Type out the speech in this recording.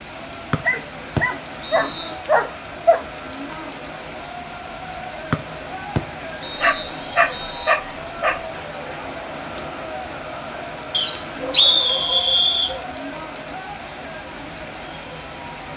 (no speech)